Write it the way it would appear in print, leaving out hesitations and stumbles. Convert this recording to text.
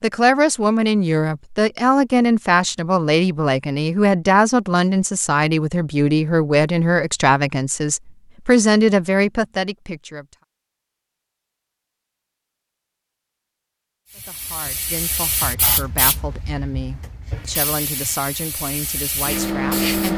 The cleverest woman in Europe, the elegant and fashionable Lady Blakeney, who had dazzled London society with her beauty, her wit, and her extravagances, presented a very pathetic picture of the hard, vengeful heart of her baffled enemy. Chatelain to the sergeant, pointing to this white scrap, and